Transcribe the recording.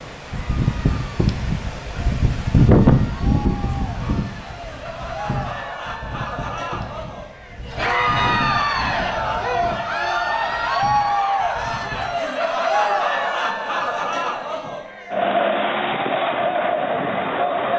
(no speech)